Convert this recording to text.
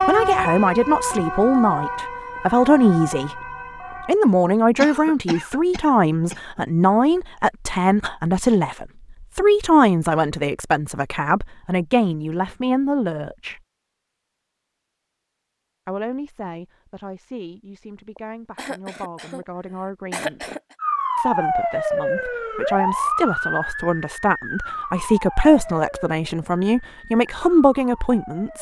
When I get home, I did not sleep all night. I felt uneasy. In the morning, I drove round to you 3 times, at 9, at 10, and at 11. 3 times I went to the expense of a cab, and again you left me in the lurch. I will only say that I see you seem to be going back on your bargain regarding our agreement. 7th of this month, which I am still at a loss to understand. I seek a personal explanation from you. You make humbugging appointments,